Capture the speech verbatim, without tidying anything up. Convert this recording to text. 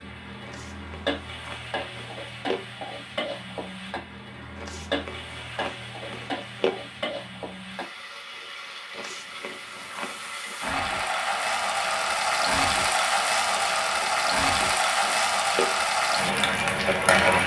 (no speech)